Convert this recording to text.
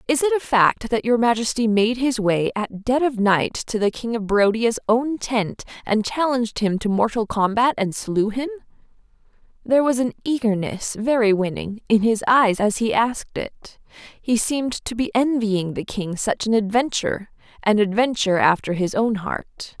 Is it a fact that your majesty made his way at dead of night to the king of Barodia's own tent and challenged him to mortal combat and slew him? There was an eagerness, very winning, in his eyes as he asked it. He seemed to be envying the king such an adventure after his own heart.